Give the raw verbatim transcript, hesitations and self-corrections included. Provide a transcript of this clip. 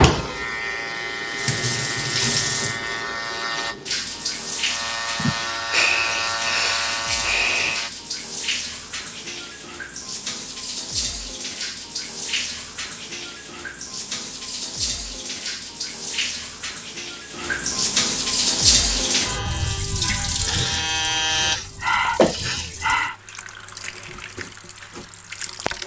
(no speech)